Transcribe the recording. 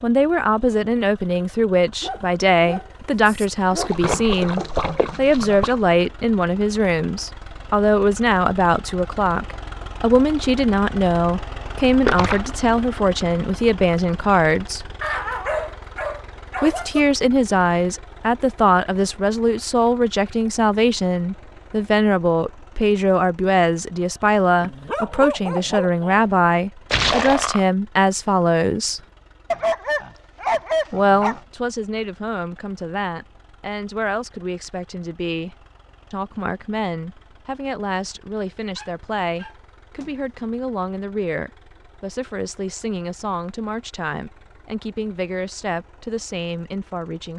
When they were opposite an opening through which, by day, the doctor's house could be seen, they observed a light in one of his rooms. Although it was now about 2 o'clock. A woman she did not know came and offered to tell her fortune with the abandoned cards. With tears in his eyes at the thought of this resolute soul rejecting salvation, the venerable Pedro Arbuez de Espila, approaching the shuddering rabbi, addressed him as follows. Well, 'twas his native home, come to that, and where else could we expect him to be? Talkmark men, having at last really finished their play, could be heard coming along in the rear, vociferously singing a song to march time, and keeping vigorous step to the same in far-reaching